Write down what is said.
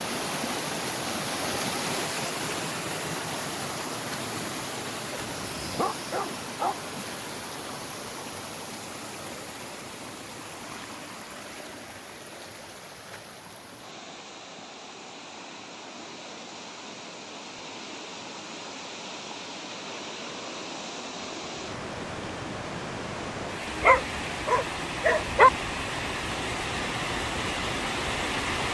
(no speech)